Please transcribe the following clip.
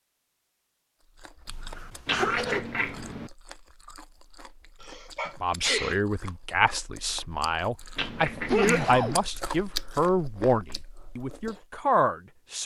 Bob Sawyer with a ghastly smile. I fear I must give her warning. With your card,